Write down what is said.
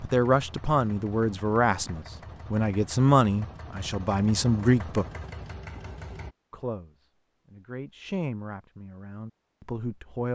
But there rushed upon me the words of Erasmus, "When I get some money, I shall buy me some Greek book." Clothes, and a great shame wrapped me around. People who toil